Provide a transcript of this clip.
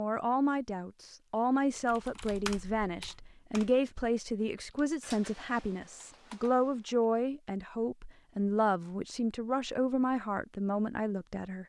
All my doubts, all my self-upbraidings vanished, and gave place to the exquisite sense of happiness, glow of joy and hope and love which seemed to rush over my heart the moment I looked at her.